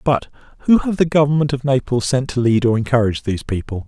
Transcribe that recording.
But who have the government of Naples sent to lead or encourage these people?